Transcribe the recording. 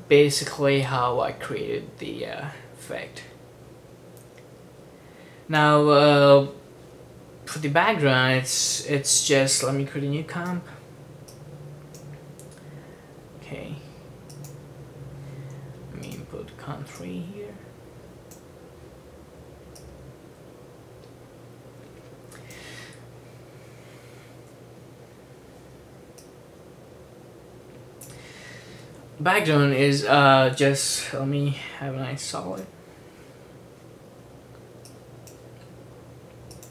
basically how I created the effect. Now for the background, it's just, let me create a new comp. Okay, let me input country here. Background is just, let me have a nice solid.